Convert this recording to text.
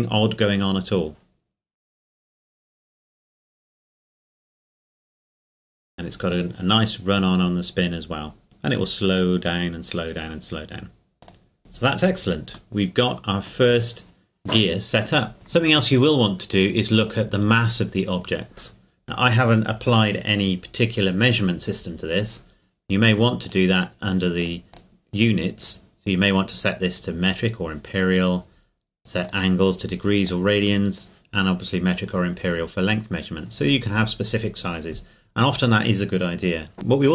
odd going on at all. And it's got a nice run on the spin as well. And it will slow down and slow down and slow down. So that's excellent. We've got our first gear set up. Something else you will want to do is look at the mass of the objects. Now, I haven't applied any particular measurement system to this. You may want to do that under the units. So you may want to set this to metric or imperial, set angles to degrees or radians, and obviously metric or imperial for length measurement. So you can have specific sizes. And often that is a good idea. What we